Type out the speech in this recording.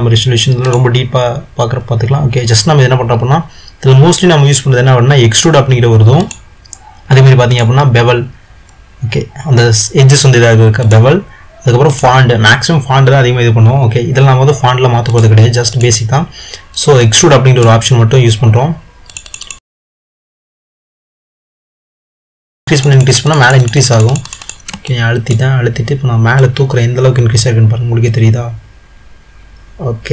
நம்ம ரெசல்யூஷன் ரொம்ப டீப்பா பார்க்கலாம் ஓகே ஜஸ்ட் நம்ம என்ன பண்றோம் அப்படினா இது மோஸ்ட்லி நம்ம யூஸ் பண்றது என்ன அப்படினா எக்ஸ்ட்ரூட் அப்படிங்கற வருதும் அதே மாதிரி பாத்தீங்க அப்படினா பெவல் ஓகே அந்த எட்ஜஸ் வந்து இதாக இருக்க பெவல் அதுக்கு அப்புறம் ஃபாண்ட் மேக்ஸिमम ஃபாண்ட் தான் அதிகமாக இது பண்ணுவோம் ஓகே இதெல்லாம் நம்ம வந்து ஃபாண்ட்ல மாத்த போறது கிடையாது ஜஸ்ட் பேசிக் தான் சோ எக்ஸ்ட்ரூட் அப்படிங்கற ஒரு ஆப்ஷன் மட்டும் யூஸ் பண்றோம் இன்க்ரீஸ் பண்ணா மேல இன்க்ரீஸ் ஆகும் ஓகே அழுத்திட்டு இப்போ நான் மேல தூக்குறேன் எந்த அளவுக்கு இன்க்ரீஸ் ஆகுன்னு பாருங்க உங்களுக்கு தெரியுதா ஓகே